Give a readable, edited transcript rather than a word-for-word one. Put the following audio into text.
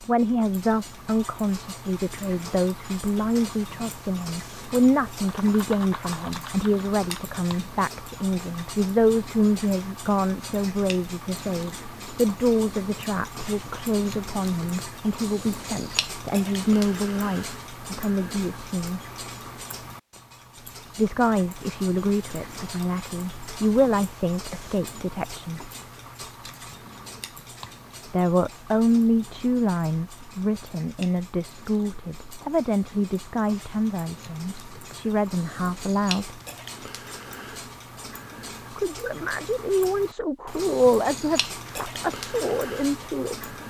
when he has thus unconsciously betrayed those who blindly trust in him, when nothing can be gained from him, and he is ready to come back to England with those whom he has gone so bravely to save. The doors of the trap will close upon him, and he will be sent to end his noble life upon the guillotine. Disguised, if you will agree to it, as my lackey, you will, I think, escape detection. There were only 2 lines written in a distorted, evidently disguised handwriting. She read them half aloud. Could you imagine anyone so cruel as to have stuck a sword into it?